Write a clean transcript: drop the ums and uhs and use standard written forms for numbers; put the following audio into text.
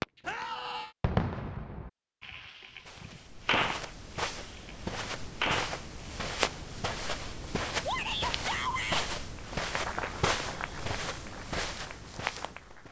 (no speech)